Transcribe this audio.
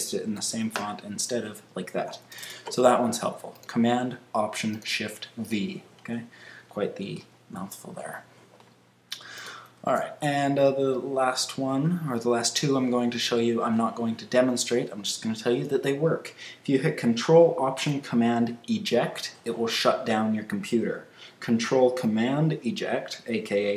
it in the same font instead of like that. So that one's helpful. Command, Option, Shift, V. Okay, quite the mouthful there. Alright, and the last one, or the last two I'm going to show you, I'm not going to demonstrate, I'm just going to tell you that they work. If you hit Control, Option, Command, Eject, it will shut down your computer. Control, Command, Eject, aka